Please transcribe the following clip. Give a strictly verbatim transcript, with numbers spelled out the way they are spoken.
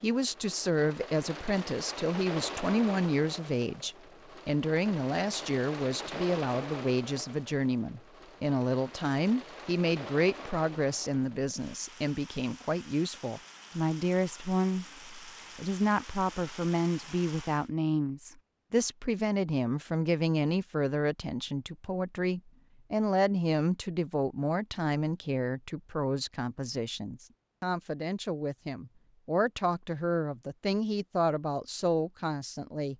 He was to serve as apprentice till he was twenty-one years of age, and during the last year was to be allowed the wages of a journeyman. In a little time, he made great progress in the business and became quite useful. My dearest one, it is not proper for men to be without names. This prevented him from giving any further attention to poetry and led him to devote more time and care to prose compositions. Confidential with him, or talk to her of the thing he thought about so constantly.